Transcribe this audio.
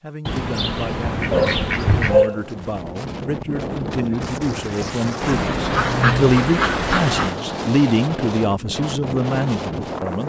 Having begun by bowing low in order to bow, Richard continued to do so from courtesy, until he reached passages leading to the offices of the management department